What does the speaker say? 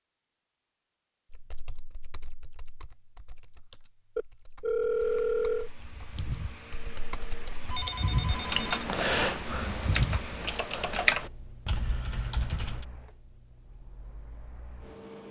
(no speech)